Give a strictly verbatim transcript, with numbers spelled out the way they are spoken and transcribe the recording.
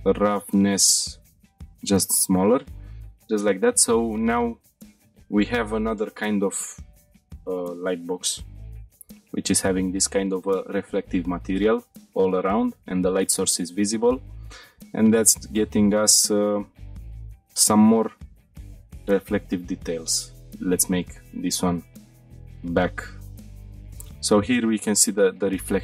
roughness just smaller, just like that. So now we have another kind of uh, light box, which is having this kind of a reflective material all around, and the light source is visible, and that's getting us uh, some more reflective details. Let's make this one back. So here we can see the, the reflection